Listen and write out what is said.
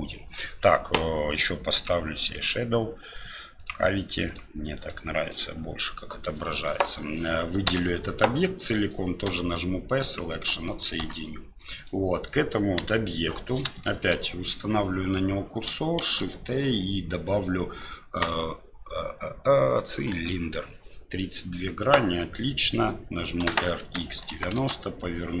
будем. Так, еще поставлю себе Shadow Quality. Мне так нравится больше, как отображается. Выделю этот объект целиком, тоже нажму P-Selection, отсоединю. Вот, к этому вот объекту опять установлю на него курсор, Shift-A и добавлю цилиндр. 32 грани, отлично. Нажму RX90, поверну